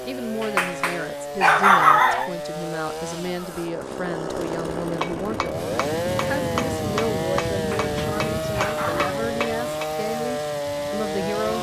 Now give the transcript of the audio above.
Even more than his merits, his demerits pointed him out as a man to be a friend to a young woman who wanted him. "Has Miss Milroy been more charming tonight than ever?" he asked gaily. "Some of the heroes